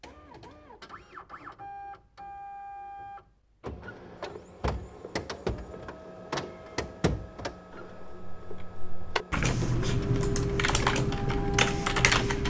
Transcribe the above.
(no speech)